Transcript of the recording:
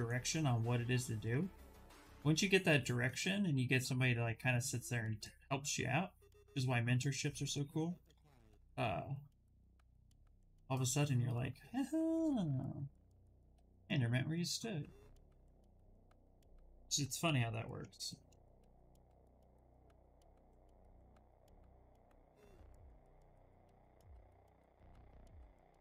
direction on what it is to do. Once you get that direction and you get somebody that like kind of sits there and helps you out, which is why mentorships are so cool. All of a sudden you're like, and I meant where you stood. It's funny how that works.